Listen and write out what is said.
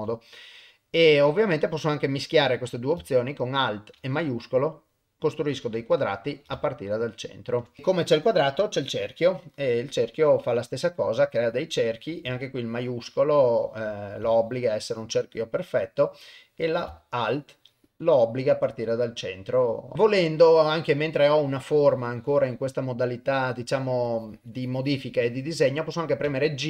modo. E ovviamente posso anche mischiare queste due opzioni con Alt e maiuscolo, costruisco dei quadrati a partire dal centro. Come c'è il quadrato c'è il cerchio, e il cerchio fa la stessa cosa, crea dei cerchi, e anche qui il maiuscolo lo obbliga a essere un cerchio perfetto e la Alt lo obbliga a partire dal centro. Volendo, anche mentre ho una forma ancora in questa modalità diciamo di modifica e di disegno, posso anche premere G